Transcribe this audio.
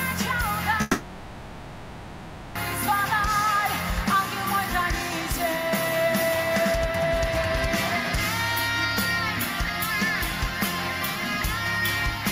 (no speech)